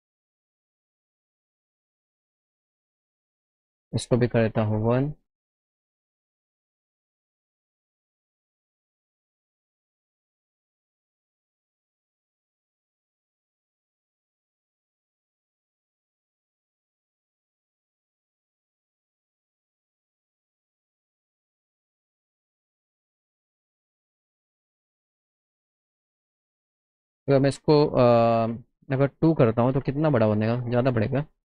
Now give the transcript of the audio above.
इसको भी कर देता हूँ 1। अगर मैं इसको अगर 2 करता हूँ तो कितना बड़ा बनेगा, ज़्यादा बढ़ेगा।